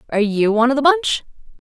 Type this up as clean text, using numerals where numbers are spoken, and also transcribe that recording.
Are you one of the bunch?